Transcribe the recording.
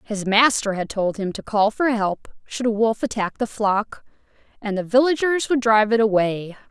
His master had told him to call for help should a wolf attack the flock, and the villagers would drive it away.